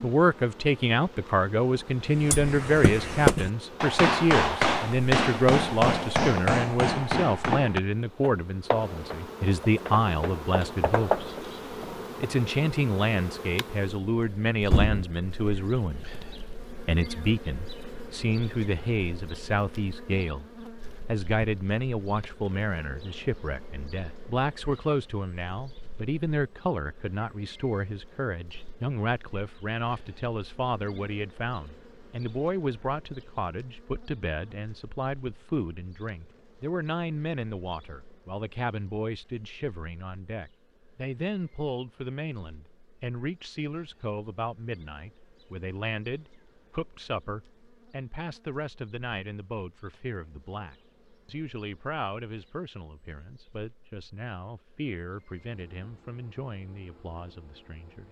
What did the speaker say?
The work of taking out the cargo was continued under various captains for 6 years, and then Mr. Gross lost a schooner and was himself landed in the court of insolvency. It is the Isle of Blasted Hopes. Its enchanting landscape has allured many a landsman to his ruin, and its beacon, seen through the haze of a southeast gale, has guided many a watchful mariner to shipwreck and death. Blacks were close to him now, but even their color could not restore his courage. Young Ratcliffe ran off to tell his father what he had found, and the boy was brought to the cottage, put to bed, and supplied with food and drink. There were 9 men in the water, while the cabin boy stood shivering on deck. They then pulled for the mainland, and reached Sealer's Cove about midnight, where they landed, cooked supper, and passed the rest of the night in the boat for fear of the black. He was usually proud of his personal appearance, but just now fear prevented him from enjoying the applause of the strangers.